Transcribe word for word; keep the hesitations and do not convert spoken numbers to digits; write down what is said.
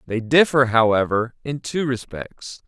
They differ, however, in two respects.